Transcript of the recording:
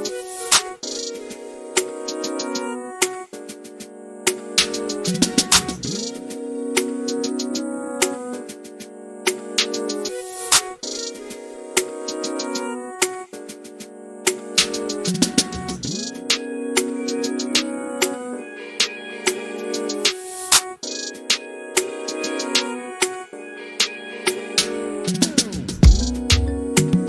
(no speech)